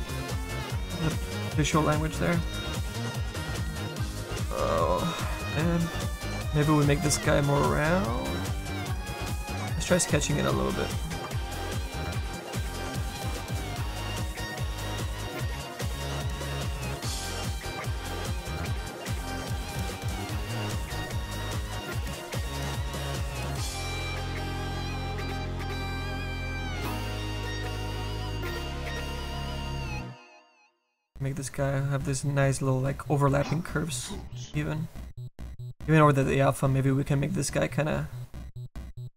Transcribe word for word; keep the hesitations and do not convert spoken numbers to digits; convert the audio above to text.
Visual language there. Oh, and maybe we make this guy more round. Let's try sketching it a little bit. Make this guy have this nice little like overlapping curves even. Even over the alpha, maybe we can make this guy kind of